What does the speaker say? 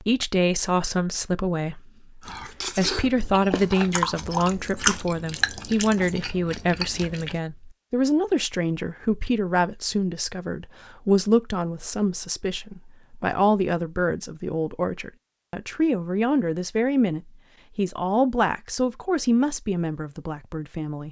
Each day saw some slip away. As Peter thought of the dangers of the long trip before them, he wondered if he would ever see them again. There was another stranger who Peter Rabbit soon discovered was looked on with some suspicion by all the other birds of the old orchard. A tree over yonder this very minute. He's all black, so of course he must be a member of the blackbird family.